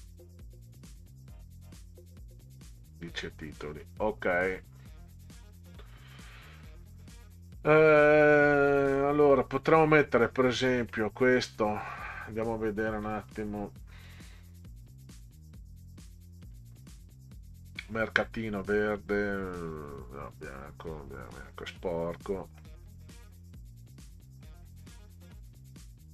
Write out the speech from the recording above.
Dice titoli. Ok. Allora potremmo mettere per esempio questo, andiamo a vedere un attimo, mercatino verde, no, bianco, sporco,